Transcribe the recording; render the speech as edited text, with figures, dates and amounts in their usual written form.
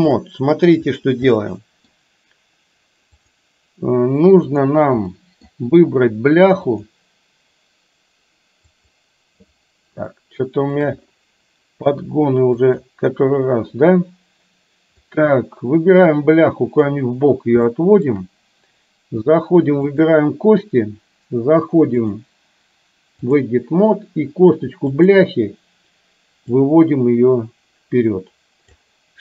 Вот, смотрите, что делаем. Нужно нам выбрать бляху. Так, что-то у меня подгоны уже который раз, да? Так, выбираем бляху, куда-нибудь в бок ее отводим. Заходим, выбираем кости. Заходим в Edit Mode и косточку бляхи выводим ее вперед.